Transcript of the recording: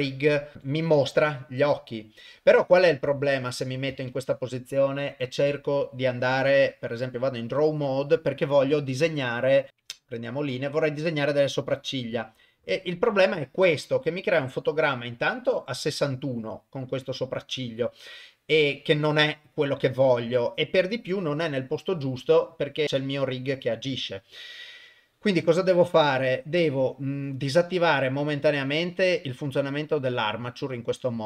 rig mi mostra gli occhi. Però qual è il problema se mi metto in questa posizione e cerco di andare, per esempio vado in draw mode perché voglio disegnare, prendiamo linea, vorrei disegnare delle sopracciglia. E il problema è questo, che mi crea un fotogramma intanto a 61 con questo sopracciglio, e che non è quello che voglio, e per di più non è nel posto giusto perché c'è il mio rig che agisce. Quindi cosa devo fare? Devo disattivare momentaneamente il funzionamento dell'armature in questo modo.